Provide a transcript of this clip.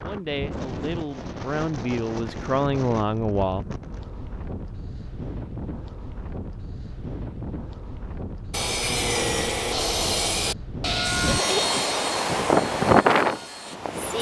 One day, a little brown beetle was crawling along a wall.